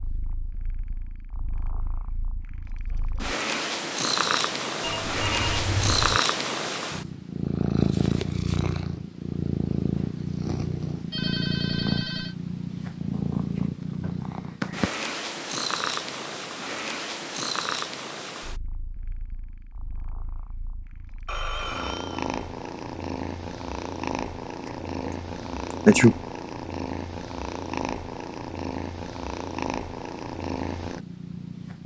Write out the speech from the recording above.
Achou.